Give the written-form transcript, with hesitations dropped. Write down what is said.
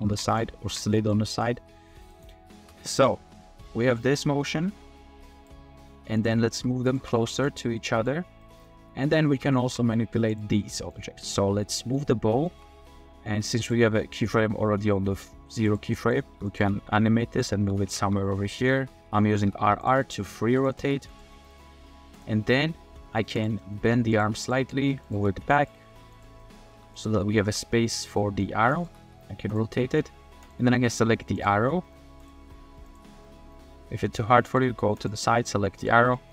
on the side or slid on the side. So we have this motion, and then let's move them closer to each other. And then we can also manipulate these objects. So let's move the bow. And since we have a keyframe already on the 0 keyframe, we can animate this and move it somewhere over here. I'm using RR to free rotate. And then I can bend the arm slightly, move it back, so that we have a space for the arrow. I can rotate it. And then I can select the arrow. If it's too hard for you, go to the side, select the arrow,